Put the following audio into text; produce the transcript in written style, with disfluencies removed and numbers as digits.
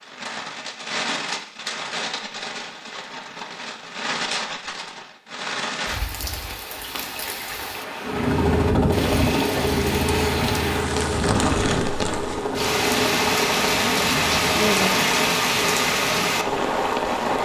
(no speech)